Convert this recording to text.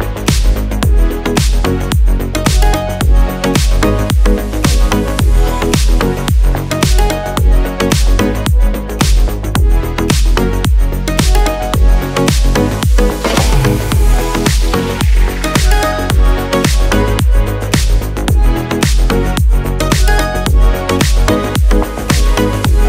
(no speech)